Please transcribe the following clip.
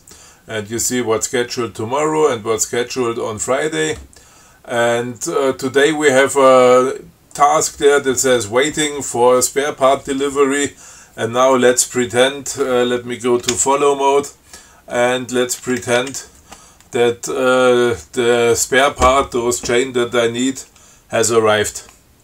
and you see what's scheduled tomorrow and what's scheduled on Friday. And today we have a task there that says waiting for spare part delivery. And now let's pretend, let me go to follow mode, and let's pretend that the spare part, those chain that I need, has arrived.